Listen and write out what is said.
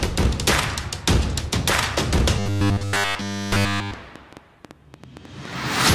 (no speech)